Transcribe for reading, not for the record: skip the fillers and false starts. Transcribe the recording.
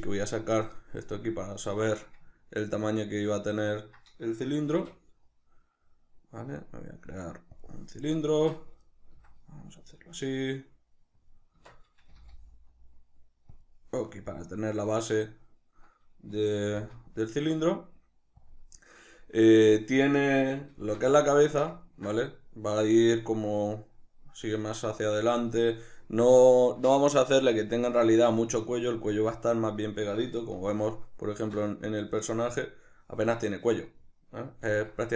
Voy a sacar esto aquí para saber el tamaño que iba a tener el cilindro. Vale, me voy a crear un cilindro. Vamos a hacerlo así. Ok, para tener la base del cilindro. Tiene lo que es la cabeza, ¿vale? Va a ir como sigue más hacia adelante. No vamos a hacerle que tenga en realidad mucho cuello. El cuello va a estar más bien pegadito, como vemos por ejemplo en el personaje. Apenas tiene cuello, ¿eh?